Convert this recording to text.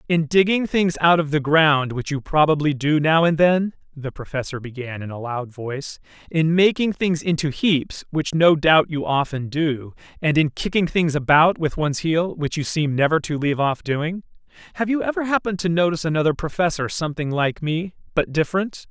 In digging things out of the ground, which you probably do now and then, the professor began in a loud voice, in making things into heaps, which no doubt you often do, and in kicking things about with one's heel, which you seem never to leave off doing, have you ever happened to notice another professor something like me, but different?